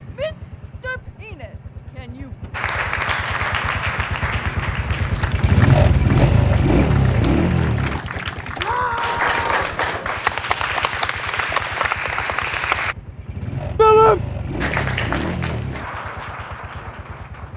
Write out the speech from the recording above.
Mr. Penis, can you... Philip!